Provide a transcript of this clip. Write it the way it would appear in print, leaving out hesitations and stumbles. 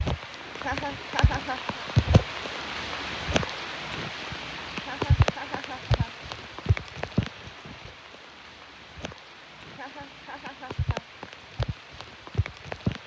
(no speech)